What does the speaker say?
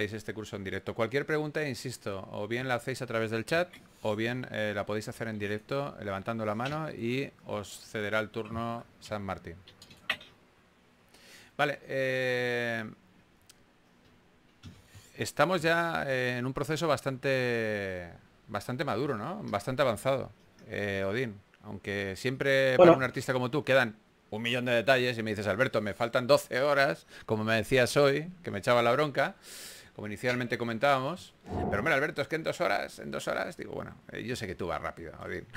este curso en directo. Cualquier pregunta, insisto, o bien la hacéis a través del chat o bien la podéis hacer en directo levantando la mano y os cederá el turno San Martín. Vale, estamos ya en un proceso bastante maduro, ¿no? Bastante avanzado, Odín. Aunque siempre para un artista como tú quedan 1.000.000 de detalles y me dices, Alberto, me faltan 12 horas, como me decías hoy, que me echaba la bronca, como inicialmente comentábamos. Pero hombre, Alberto, es que en 2 horas, digo, bueno, yo sé que tú vas rápido, Odín.